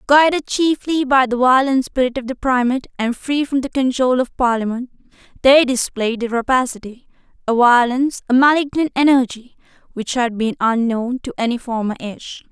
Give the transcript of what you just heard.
Guided chiefly by the violent spirit of the Primate and free from the control of Parliament, they displayed a rapacity, a violence, a malignant energy which had been unknown to any former age.